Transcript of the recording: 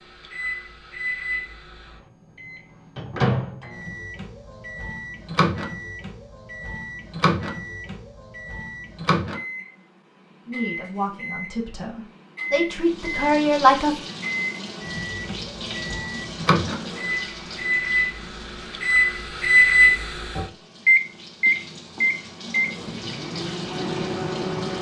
Need of walking on tiptoe. They treat the courier like a...